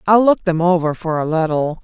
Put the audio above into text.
I'll look them over for a little.